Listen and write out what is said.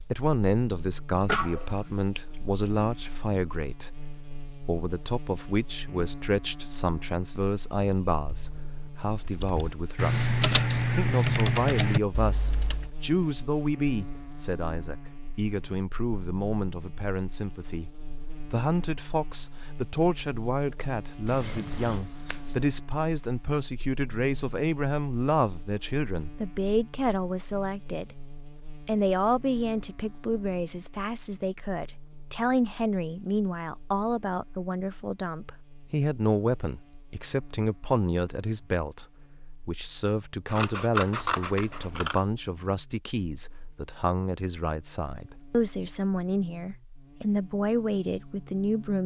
At one end of this ghastly apartment was a large fire grate, over the top of which were stretched some transverse iron bars, half devoured with rust. "Think not so vilely of us, Jews though we be," said Isaac, eager to improve the moment of apparent sympathy. "The hunted fox, the tortured wild cat, loves its young. The despised and persecuted race of Abraham love their children." The big kettle was selected, and they all began to pick blueberries as fast as they could, telling Henry, meanwhile, all about the wonderful dump. He had no weapon, excepting a poniard at his belt, which served to counterbalance the weight of the bunch of rusty keys that hung at his right side. "Suppose there's someone in here." And the boy waited with the new broom